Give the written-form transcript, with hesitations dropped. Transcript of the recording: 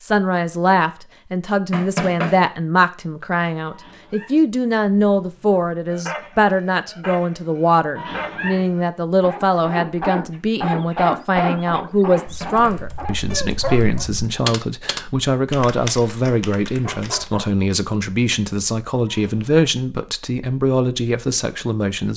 Sunrise laughed, and tugged him this way and that, and mocked him, crying out, "If you do not know the ford, it is better not to go into the water," meaning that the little fellow had begun to beat him without finding out who was the stronger. And experiences in childhood, which I regard as of very great interest, not only as a contribution to the psychology of inversion, but to the embryology of the sexual emotions